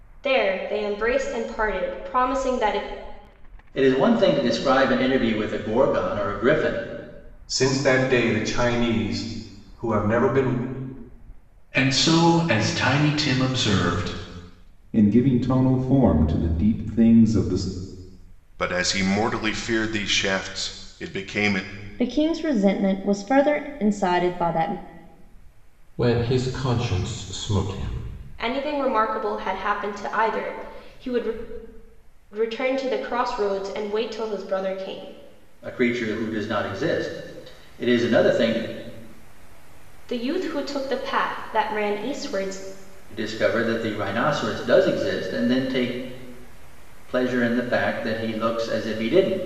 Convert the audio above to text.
There, they embraced and parted, promising that It is one thing to describe an interview with a gorgon or a griffin. Since that day, the Chinese, who have never been... And so, as Tiny Tim observed, in giving tonal form to the deep things of the... But as he mortally feared these shafts, it became it. The king's resentment was further incited by that... When his conscience smote him. Anything remarkable had happened to either, he would return to the crossroads and wait till his brother came. A creature who does not exist. It is another thing... The youth who took the path that ran eastwards discovered that the rhinoceros does exist and then take pleasure in the fact that he looks as if he didn't.